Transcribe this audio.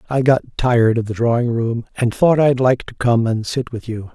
I got tired of the drawing room and thought I'd like to come and sit with you.